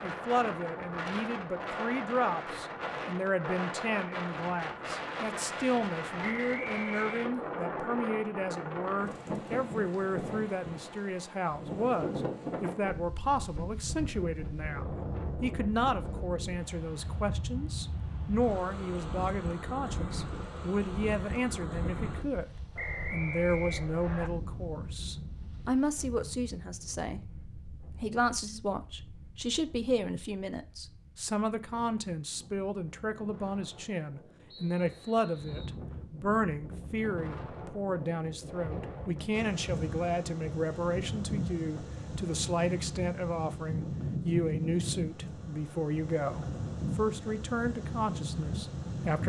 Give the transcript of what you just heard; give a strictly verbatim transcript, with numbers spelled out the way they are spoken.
a flood of it, and it needed but three drops, and there had been ten in the glass. That stillness, weird and nerving, that permeated, as it were, everywhere through that mysterious house, was, if that were possible, accentuated now. He could not, of course, answer those questions, nor, he was doggedly conscious, would he have answered them if he could. And there was no middle course. I must see what Susan has to say. He glanced at his watch. She should be here in a few minutes. Some of the contents spilled and trickled upon his chin, and then a flood of it, burning fury, poured down his throat. We can and shall be glad to make reparation to you to the slight extent of offering you a new suit before you go. First return to consciousness after